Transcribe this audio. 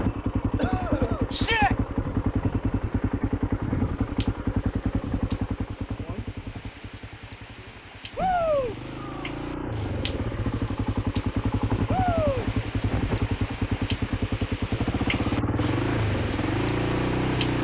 Shit!